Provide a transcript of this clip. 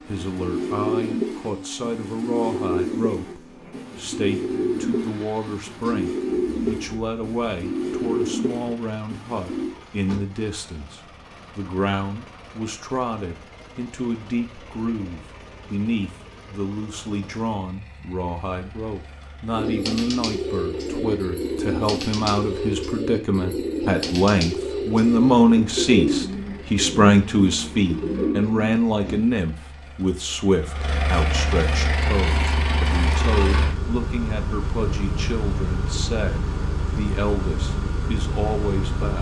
His alert eye caught sight of a rawhide rope staked to the water's brink, which led away toward a small round hut in the distance. The ground was trodden into a deep groove beneath the loosely drawn rawhide rope. Not even the nightbird twittered to help him out of his predicament. At length, when the moaning ceased, he sprang to his feet and ran like a nymph with swift, outstretched toes. The toad, looking at her pudgy children, said, "The eldest is always back."